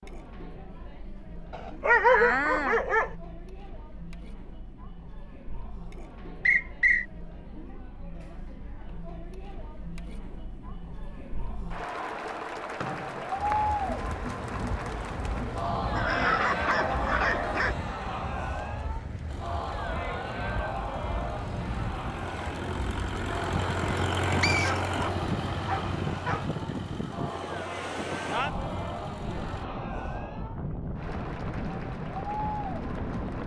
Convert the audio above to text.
(no speech)